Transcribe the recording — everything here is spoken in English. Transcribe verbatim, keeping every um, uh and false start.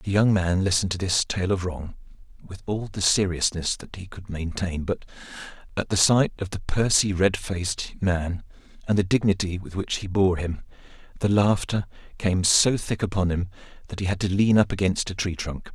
The young man listened to this tale of wrong with all the seriousness that he could maintain, but at the sight of the pursy, red-faced man and the dignity with which he bore him, the laughter came so thick upon him that he had to lean up against a tree trunk.